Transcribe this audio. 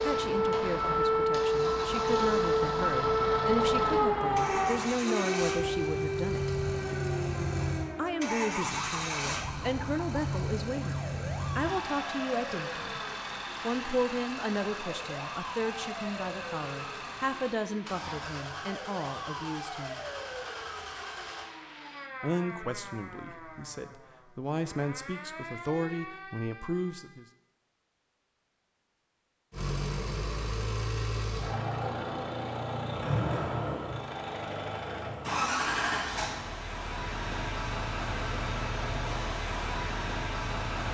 Had she interfered for his protection, she could not have been heard, and if she could have been, there's no knowing whether she would have done it. "I am very busy, Cornelia, and Colonel Bethel is waiting. I will talk to you at dinner time." One pulled him, another pushed him, a third shook him by the collar, half a dozen buffeted him, and all abused him. "Unquestionably," he said, "the wise man speaks with authority when he approves of his..."